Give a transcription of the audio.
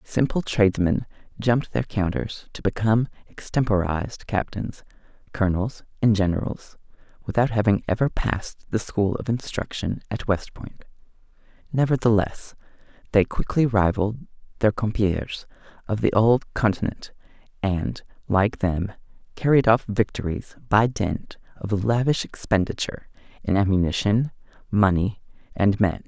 Simple tradesmen jumped their counters to become extemporized captains, colonels, and generals, without having ever passed the school of instruction at West Point. Nevertheless, they quickly rivaled their compeers of the old continent and, like them, carried off victories by dint of lavish expenditure in ammunition, money, and men.